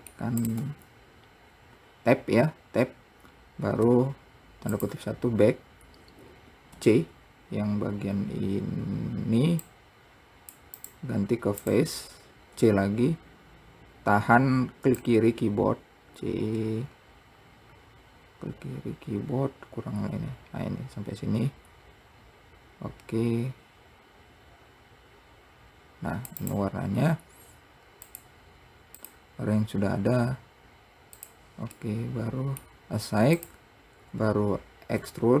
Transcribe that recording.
kan tab ya, tab, baru tanda kutip 1 back, C yang bagian ini ganti ke face, C lagi, tahan klik kiri keyboard, C, klik kiri keyboard, kurang ini, nah ini sampai sini, oke. Nah ini warnanya, yang sudah ada, oke. Baru assign, baru extrude,